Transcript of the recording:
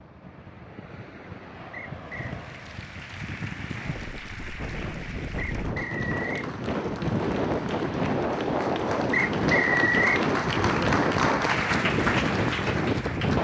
(no speech)